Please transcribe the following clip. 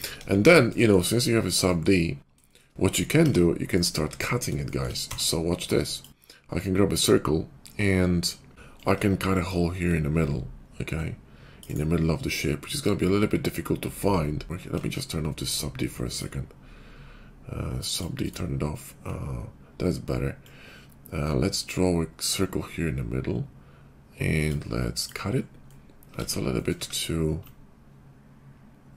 And then, you know, since you have a sub D, what you can do, you can start cutting it, guys. So watch this. I can grab a circle and I can cut a hole here in the middle, okay? In the middle of the shape, which is going to be a little bit difficult to find. Let me just turn off this sub D for a second. Sub D, turn it off. That's better. Let's draw a circle here in the middle and let's cut it. That's a little bit too